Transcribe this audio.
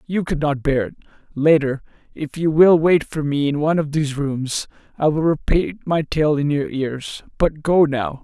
You could not bear it. Later, if you will wait for me in one of these rooms, I will repeat my tale in your ears. But go now.